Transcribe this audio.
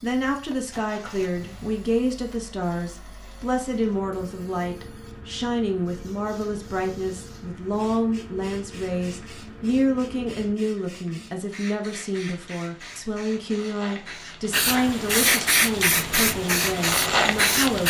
Then after the sky cleared, we gazed at the stars, blessed immortals of light, shining with marvelous brightness, with long lance rays, near-looking and new-looking, as if never seen before, swelling cumuli, displaying delicious tones of purple and gray, and the hollows